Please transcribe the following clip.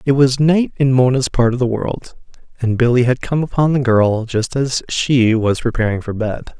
It was night in Mona's part of the world, and Billy had come upon the girl just as she was preparing for bed.